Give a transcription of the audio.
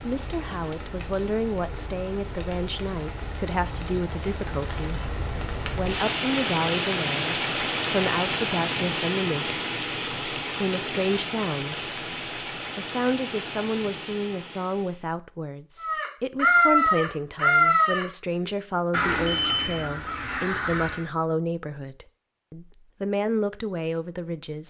Mr. Howitt was wondering what staying at the ranch nights could have to do with the difficulty, when up from the valley below, from out the darkness and the mists, came a strange sound, a sound as if someone were singing a song without words. It was corn-planting time when the stranger followed the old trail into the Mutton Hollow neighborhood. The man looked away over the ridges